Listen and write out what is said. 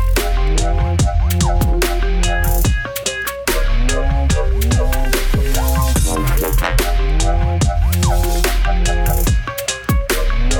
(no speech)